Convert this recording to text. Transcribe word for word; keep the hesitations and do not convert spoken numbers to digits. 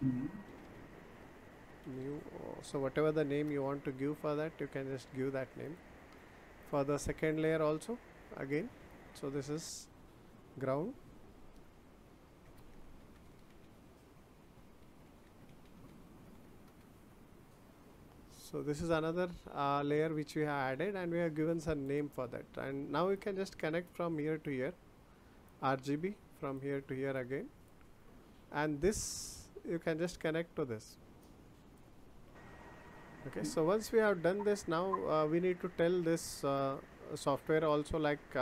Mm-hmm. New, so whatever the name you want to give for that, you can just give that name. For the second layer also again, so this is ground. So this is another uh, layer which we have added, and we have given some name for that. And now we can just connect from here to here, R G B from here to here again, and this you can just connect to this. Okay, so once we have done this, now uh, we need to tell this uh, software also, like uh,